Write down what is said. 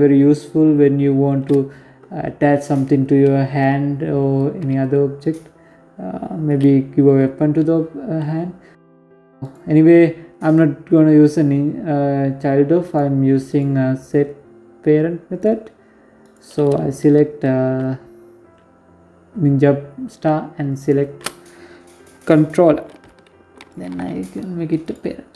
very useful when you want to attach something to your hand or any other object, maybe give a weapon to the hand. Anyway, I'm not going to use any child of, I'm using a set parent method. So I select Ninja star and select controller, then I can make it a parent.